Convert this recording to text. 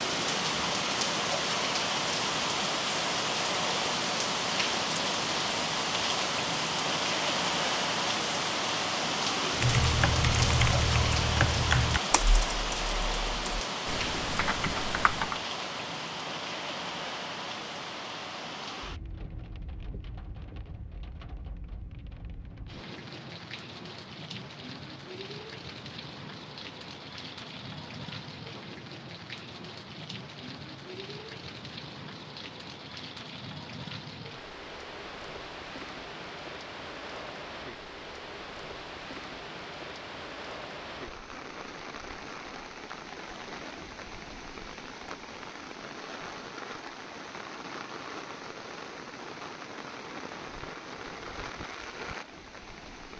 (no speech)